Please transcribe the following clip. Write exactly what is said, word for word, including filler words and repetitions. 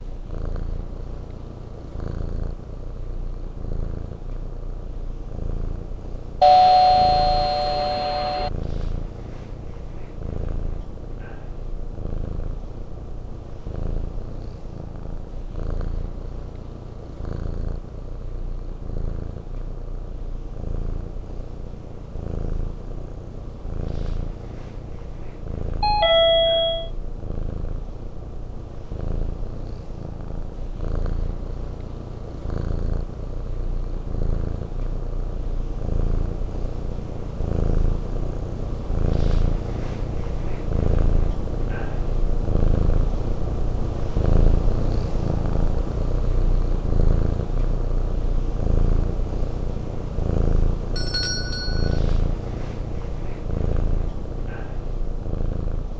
(no speech)